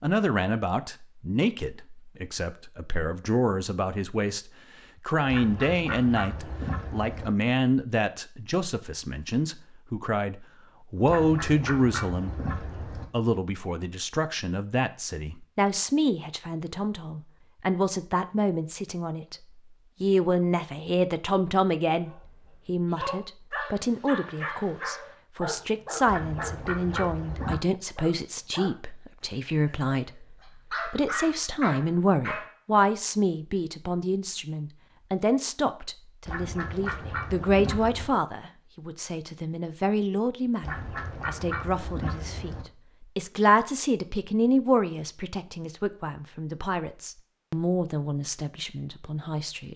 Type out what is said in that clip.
Another ran about naked, except a pair of drawers about his waist, crying day and night, like a man that Josephus mentions, who cried, "Woe to Jerusalem," a little before the destruction of that city. Now Smee had found the tom-tom, and was at that moment sitting on it. "You will never hear the tom-tom again," he muttered, but inaudibly, of course, for strict silence had been enjoined. "I don't suppose it's cheap," Octavia replied, "but it saves time and worry." Why, Smee beat upon the instrument, and then stopped to listen gleefully. "The Great White Father," he would say to them in a very lordly manner, as they groveled at his feet, "is glad to see the Piccaninny warriors protecting his wigwam from the pirates." More than one establishment upon High Street